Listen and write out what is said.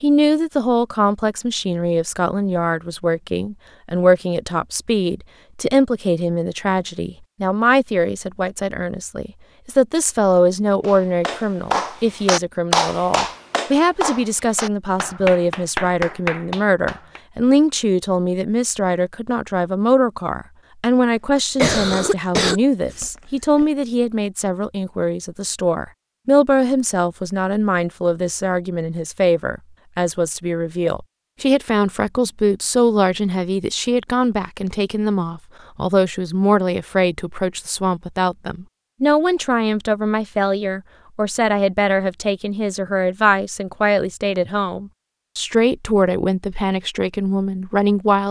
He knew that the whole complex machinery of Scotland Yard was working, and working at top speed, to implicate him in the tragedy. "Now my theory," said Whiteside earnestly, "is that this fellow is no ordinary criminal, if he is a criminal at all. We happened to be discussing the possibility of Miss Rider committing the murder, and Ling Chu told me that Miss Rider could not drive a motor car. And when I questioned him as to how he knew this, he told me that he had made several inquiries at the store." Milburgh himself was not unmindful of this argument in his favor, as was to be revealed. She had found Freckles' boots so large and heavy that she had gone back and taken them off, although she was mortally afraid to approach the swamp without them. "No one triumphed over my failure, or said I had better have taken his or her advice and quietly stayed at home." Straight toward it went the panic-stricken woman, running wild